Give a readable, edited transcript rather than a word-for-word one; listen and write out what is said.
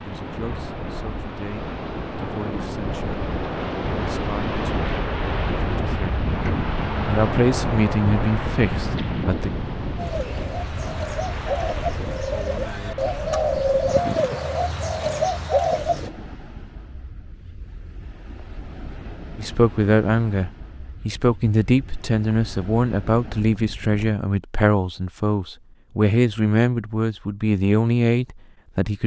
There's a close, sultry day, devoid of sunshine, and the sky too dark and heavy to threaten me, and our place of meeting had been fixed at the... He spoke without anger. He spoke in the deep tenderness of one about to leave his treasure amid perils and foes, where his remembered words would be the only aid that he could